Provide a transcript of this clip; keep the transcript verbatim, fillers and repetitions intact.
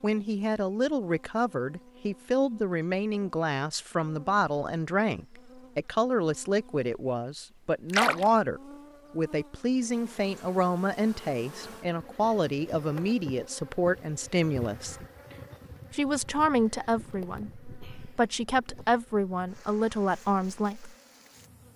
When he had a little recovered, he filled the remaining glass from the bottle and drank. A colorless liquid it was, but not water, with a pleasing faint aroma and taste, and a quality of immediate support and stimulus. She was charming to everyone, but she kept everyone a little at arm's length.